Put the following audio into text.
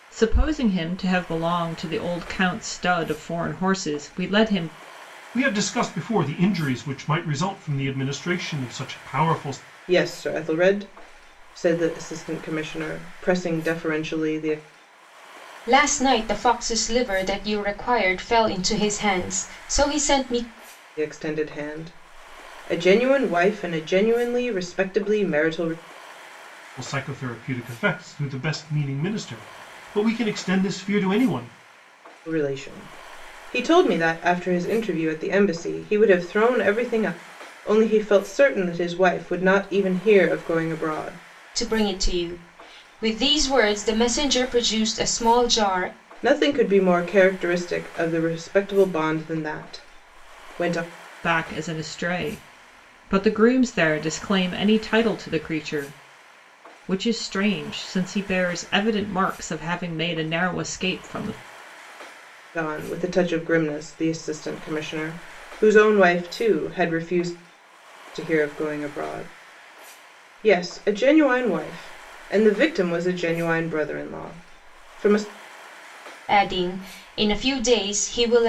Supposing him to have belonged to the old Count's stud of foreign horses, we led him... We have discussed before the injuries which might result from the administration of such powerful... Yes, Sir Ethelred, said the Assistant Commissioner, pressing deferentially the... Last night the fox's liver that you required fell into his hands, so he sent me... The extended hand. A genuine wife and a genuinely, respectably marital... psychotherapeutic effects through the best-meaning minister, but we can extend this fear to anyone. Relation. He told me that, after his interview at the embassy, he would have thrown everything up, only he felt certain that his wife would not even hear of going abroad. To bring it to you. With these words, the messenger produced a small jar. Nothing could be more characteristic of the respectable bond than that. Went up back as an estray. But the grooms there disclaim any title to the creature, which is strange, since he bears evident marks of having made a narrow escape from the... Gone, with a touch of grimness, the Assistant Commissioner, whose own wife, too, had refused to hear of going abroad. Yes, a genuine wife, and the victim was a genuine brother-in-law. From a... Adding, in a few days he will...